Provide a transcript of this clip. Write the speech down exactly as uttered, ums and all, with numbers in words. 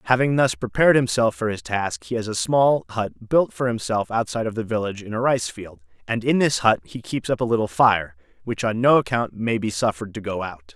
Having thus prepared himself for his task, he has a small hut built for himself outside of the village in a rice field, and in this hut he keeps up a little fire, which on no account may be suffered to go out.